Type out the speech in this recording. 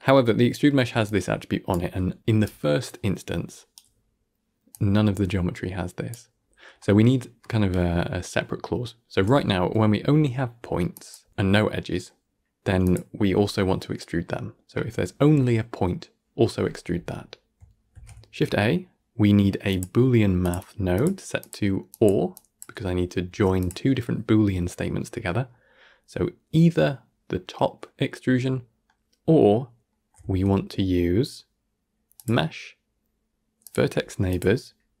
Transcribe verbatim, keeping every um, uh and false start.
However, the extrude mesh has this attribute on it, and in the first instance, none of the geometry has this. So we need kind of a, a separate clause. So right now, when we only have points and no edges, then we also want to extrude them. So if there's only a point, also extrude that. Shift A, we need a Boolean math node set to or, because I need to join two different Boolean statements together. So either the top extrusion, or we want to use mesh vertex neighbors